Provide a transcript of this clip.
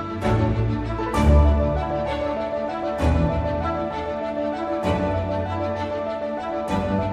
(no speech)